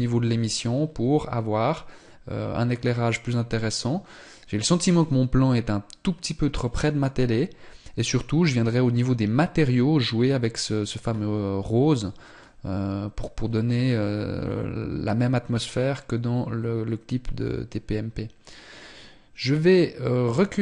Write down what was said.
niveau de l'émission pour avoir un éclairage plus intéressant. J'ai le sentiment que mon plan est un tout petit peu trop près de ma télé. Et surtout, je viendrai au niveau des matériaux jouer avec ce fameux rose pour donner la même atmosphère que dans le clip de TPMP. Je vais reculer